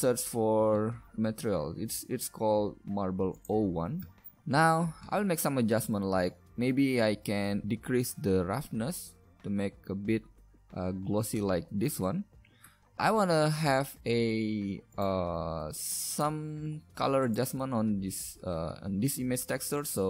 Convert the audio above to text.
search for material. It's called marble 01. Now I'll make some adjustment, like maybe I can decrease the roughness to make a bit glossy like this one. I wanna have a some color adjustment on this image texture, so